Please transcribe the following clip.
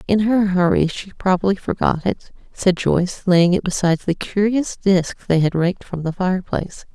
"In her hurry, she probably forgot it," said Joyce, laying it beside the curious disc they had raked from the fireplace.